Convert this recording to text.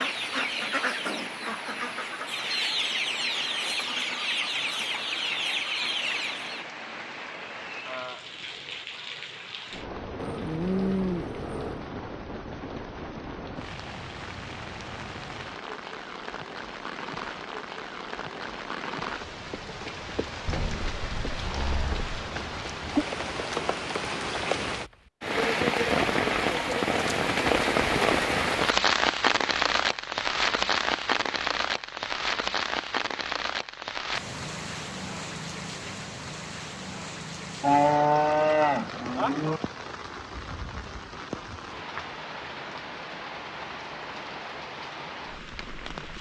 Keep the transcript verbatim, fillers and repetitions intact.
(no speech)